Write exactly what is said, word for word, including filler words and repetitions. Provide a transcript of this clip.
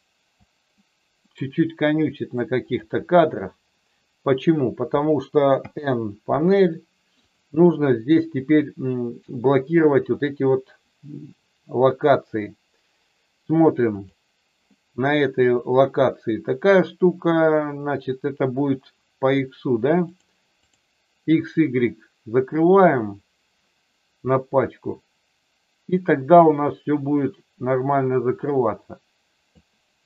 чуть-чуть конючит на каких-то кадрах. Почему? Потому что N-панель нужно здесь теперь блокировать вот эти вот локации. Смотрим. На этой локации такая штука, значит, это будет по X, да? X, Y закрываем на пачку. И тогда у нас все будет нормально закрываться.